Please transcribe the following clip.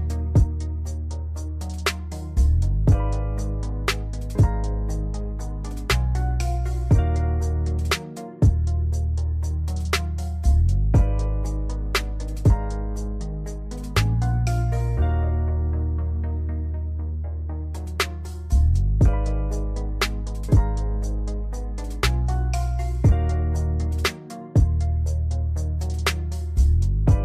(no speech)